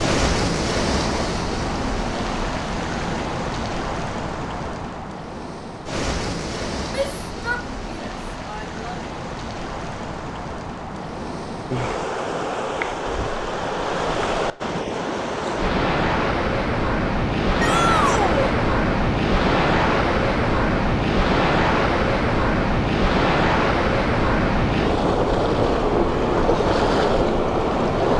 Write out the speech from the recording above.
(no speech)